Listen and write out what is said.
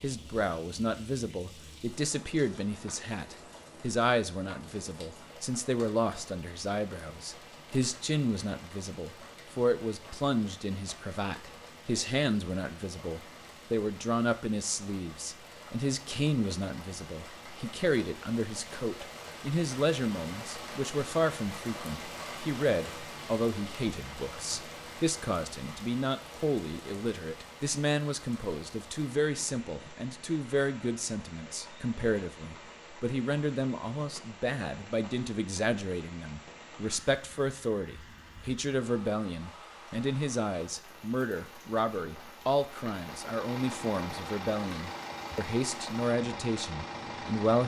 His brow was not visible. It disappeared beneath his hat. His eyes were not visible, since they were lost under his eyebrows. His chin was not visible, for it was plunged in his cravat. His hands were not visible. They were drawn up in his sleeves. And his cane was not visible. He carried it under his coat. In his leisure moments, which were far from frequent, he read, although he hated books. This caused him to be not wholly illiterate. This man was composed of 2 very simple and 2 very good sentiments, comparatively, but he rendered them almost bad by dint of exaggerating them: respect for authority, hatred of rebellion, and in his eyes, murder, robbery, all crimes are only forms of rebellion. For haste nor agitation, and while